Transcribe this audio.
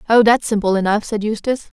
"Oh, that's simple enough," said Eustace.